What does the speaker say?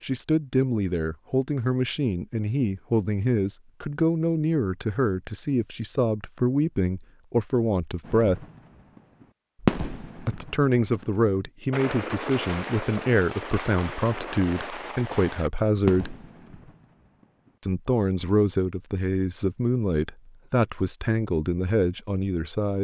She stood dimly there, holding her machine, and he, holding his, could go no nearer to her to see if she sobbed for weeping or for want of breath. At the turnings of the road he made his decision with an air of profound promptitude, and quite haphazard. And thorns rose out of the haze of moonlight that was tangled in the hedge on either side.